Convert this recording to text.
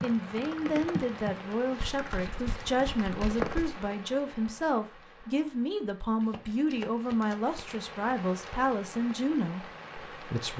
In vain then did that royal shepherd, whose judgment was approved by Jove himself, give me the palm of beauty over my lustrous rivals Pallas and Juno.